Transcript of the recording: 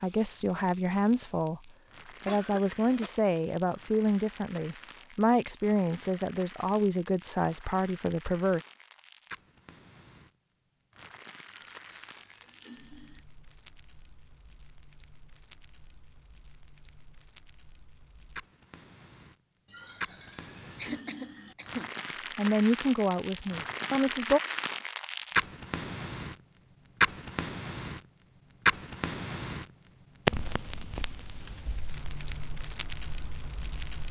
I guess you'll have your hands full. But as I was going to say about feeling differently, my experience is that there's always a good-sized party for the perverse. And then you can go out with me. Oh, Mrs. Bo.